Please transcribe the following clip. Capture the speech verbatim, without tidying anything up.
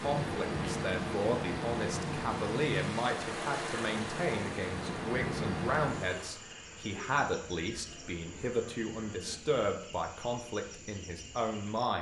conflicts. Therefore, the honest cavalier might have had to maintain against Whigs and Roundheads. He had at least been hitherto undisturbed by conflict in his own mind.